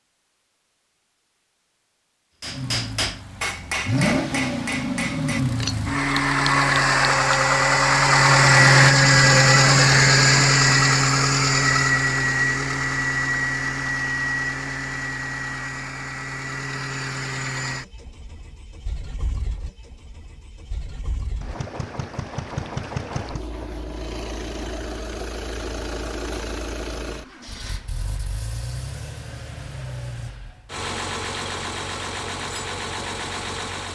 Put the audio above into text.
(no speech)